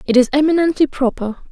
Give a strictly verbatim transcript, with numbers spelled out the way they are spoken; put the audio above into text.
It is eminently proper